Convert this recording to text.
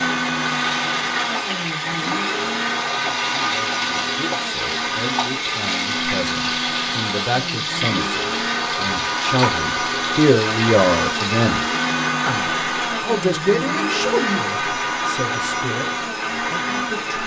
Every town is heaven, from the back of Somerset, and shouting, "Here we are again!" "I'll just get in and show you," said the Spirit, and after